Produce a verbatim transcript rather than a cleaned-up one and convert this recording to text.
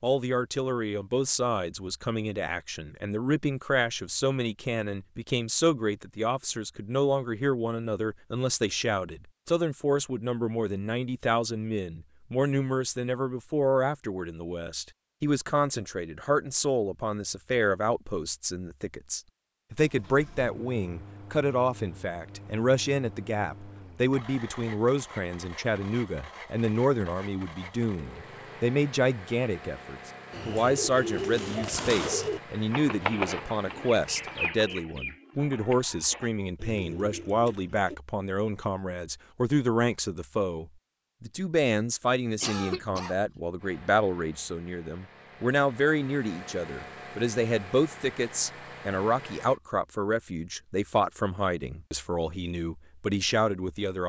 All the artillery on both sides was coming into action, and the ripping crash of so many cannon became so great that the officers could no longer hear one another unless they shouted. The Southern force would number more than ninety thousand men, more numerous than ever before or afterward in the West. He was concentrated, heart and soul, upon this affair of outposts in the thickets. If they could break that wing, cut it off in fact, and rush in at the gap, they would be between Rosecrans and Chattanooga, and the Northern army would be doomed. They made gigantic efforts. The wise sergeant read the youth's face, and he knew that he was upon a quest, a deadly one. Wounded horses, screaming in pain, rushed wildly back upon their own comrades, or through the ranks of the foe. The two bands, fighting this Indian combat, while the great battle raged so near them, were now very near to each other, but as they had both thickets and a rocky outcrop for refuge, they fought from hiding, for all he knew, but he shouted with the other